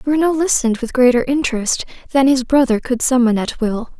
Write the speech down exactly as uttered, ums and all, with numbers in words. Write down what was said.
Renaud listened with greater interest than his brother could summon at will.